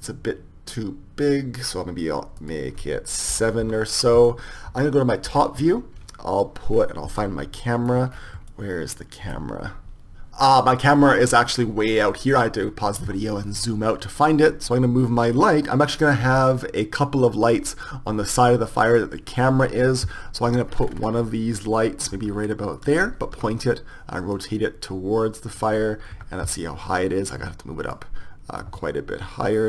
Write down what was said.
It's a bit too big, so maybe I'll make it 7 or so. I'm gonna go to my top view. I'll find my camera. Where is the camera? My camera is actually way out here. I had to pause the video and zoom out to find it. So I'm going to move my light. I'm actually going to have a couple of lights on the side of the fire that the camera is. So I'm going to put one of these lights maybe right about there, but point it, rotate it towards the fire, and let's see how high it is. I have to move it up quite a bit higher.